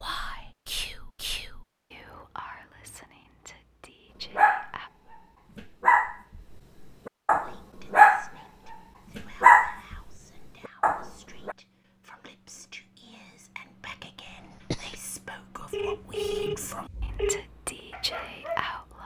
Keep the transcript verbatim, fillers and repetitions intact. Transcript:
Y Q Q. You are listening to D J App. Wait in the snake, throughout the house and down the street, from lips to ears and back again, they spoke of what we heard from to D J Outlaw.